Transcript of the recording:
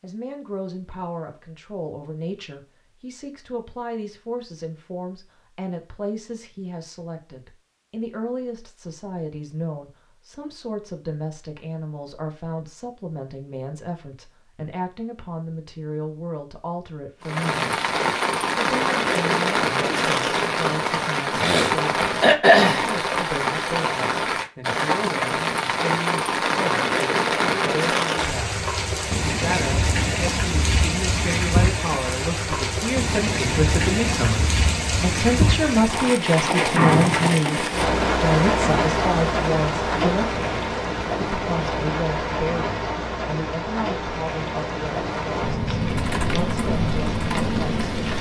As man grows in power of control over nature, he seeks to apply these forces in forms and at places he has selected. In the earliest societies known, some sorts of domestic animals are found supplementing man's efforts and acting upon the material world to alter it for nature. A temperature must be adjusted to man's needs when it satisfies one's electric, responsible for and the economic problem of the